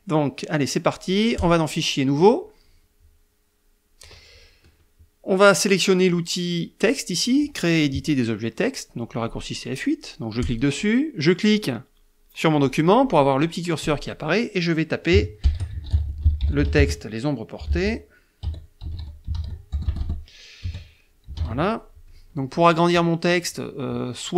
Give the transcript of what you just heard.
Donc, allez, c'est parti. On va dans Fichier nouveau. On va sélectionner l'outil texte ici, créer et éditer des objets texte. Donc le raccourci c'est F8. Donc je clique dessus. Je clique sur mon document pour avoir le petit curseur qui apparaît et je vais taper le texte, les ombres portées. Voilà. Donc pour agrandir mon texte, soit